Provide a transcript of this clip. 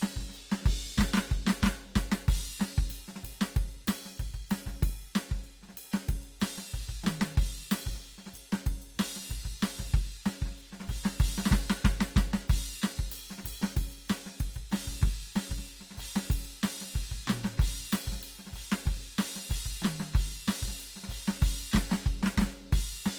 (no speech)